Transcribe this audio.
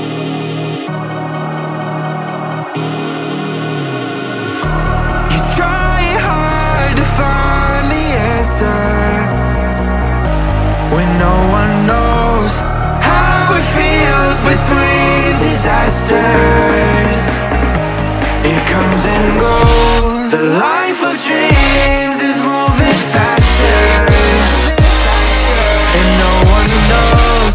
When no one knows how it feels between disasters, it comes and goes. The life of dreams is moving faster, and no one knows